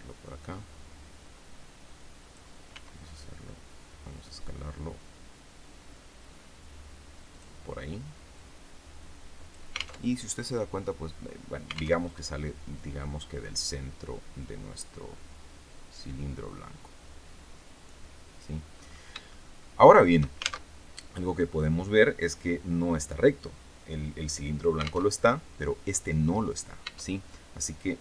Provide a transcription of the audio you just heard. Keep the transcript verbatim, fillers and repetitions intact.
por acá. Vamos a hacerlo, vamos a escalarlo por ahí. Y si usted se da cuenta, pues bueno, digamos que sale, digamos que del centro de nuestro cilindro blanco, ¿sí? Ahora bien, algo que podemos ver es que no está recto. El, el cilindro blanco lo está, pero este no lo está, ¿sí? Así que